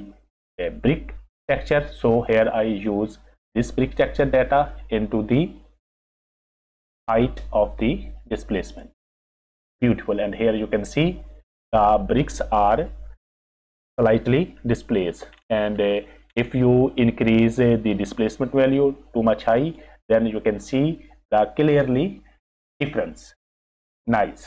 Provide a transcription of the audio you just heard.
a brick texture. So here I use this brick texture data into the height of the displacement. Beautiful. And here you can see the bricks are slightly displaced, and if you increase the displacement value too much high, then you can see the clearly difference. Nice.